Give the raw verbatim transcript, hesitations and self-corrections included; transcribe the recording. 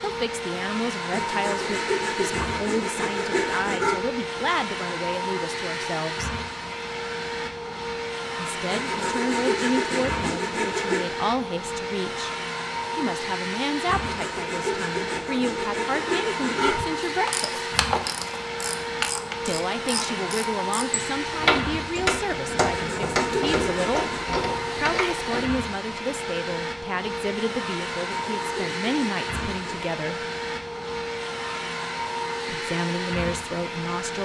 He'll fix the animals and reptiles with his cold scientific eye, so they'll be glad to run away and leave us to ourselves. Instead, he turned old Jimmy toward home, which he made all haste to reach. You must have a man's appetite by this time, for you've had hardly anything to eat since your breakfast. Still, I think she will wriggle along for some time and be of real service if I can fix the thieves a little. Proudly escorting his mother to the stable, Pat exhibited the vehicle that he had spent many nights putting together. Examining the mare's throat and nostrils,